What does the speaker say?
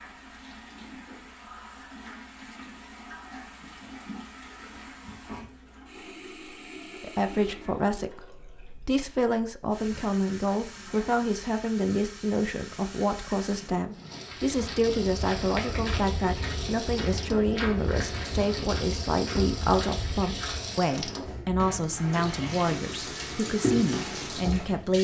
The average thoracic. These feelings often come and go without his having the least notion of what causes them. This is due to the psychological fact that nothing is truly humorous save what is slightly out of fun. Way, and also some mountain warriors who could see me and who kept blaming